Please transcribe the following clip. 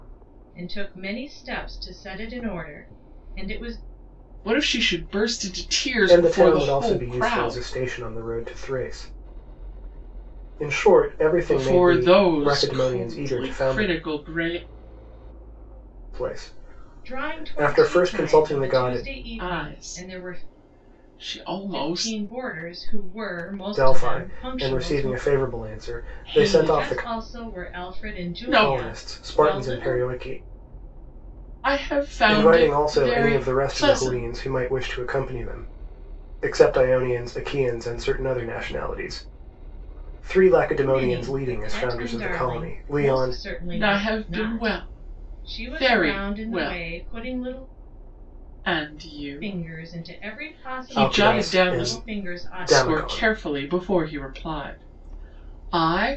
and took many steps to set it in order, and it was... What if she should burst into tears and before the whole crowd? And the town would also be useful as a station on the road to Thrace. In short, everything made the Lacedaemonians eager to found the place. After first consulting the god and there were 15 boarders who were, most Delphi, of them, and receiving a favorable answer, they sent off the also were Alfred and colonists, Spartans and Perioeci, I have found inviting also any of the rest of the Hellenes who might wish to accompany them, except Ionians, Achaeans, and certain other nationalities. 3 Lacedaemonians leading as founders of the colony, Leon... I have done well. She was around in the way, putting little fingers into every possible... He jotted down his fingers carefully before he replied.